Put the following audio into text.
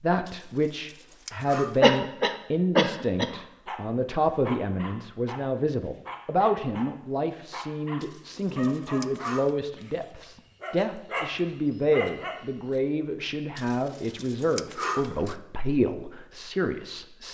That which had been indistinct on the top of the eminence was now visible. About him life seemed sinking to its lowest depths. Death should be veiled, the grave should have its reserve. They were both pale, serious,